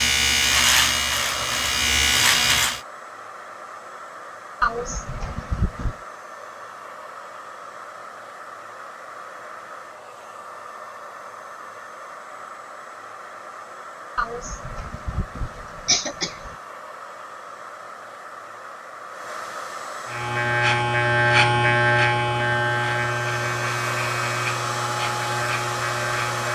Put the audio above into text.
Aus. Aus.